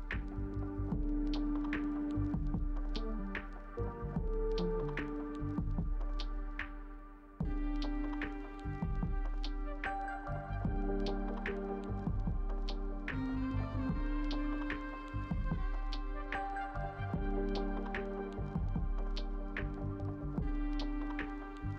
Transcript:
(no speech)